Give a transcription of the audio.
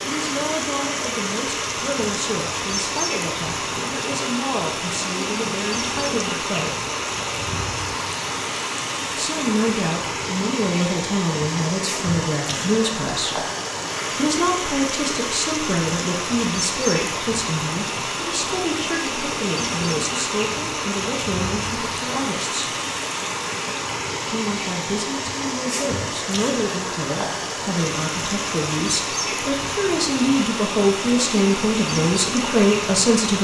These well-drawn figures little short and started at that, there is a moral concealed in the very title of the play. So, no doubt, in many ways Othello will have its photographic news press. It is not pietistic simply that will feed the spirit of Christendom, but a steady certain patronage of the most skillful and original and artists. Like our Byzantine mosaics, noble in color, having architectural use, but curious indeed to behold from the standpoint of those who crave a sensitive